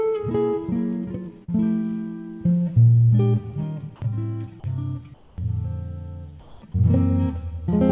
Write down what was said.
(no speech)